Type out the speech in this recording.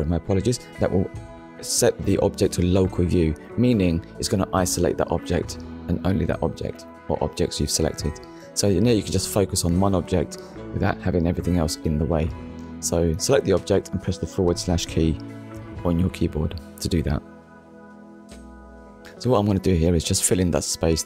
my apologies, that will set the object to local view, meaning it's going to isolate that object and only that object or objects you've selected. So now you can just focus on one object without having everything else in the way. So select the object and press the / key on your keyboard to do that. So what I'm going to do here is just fill in that space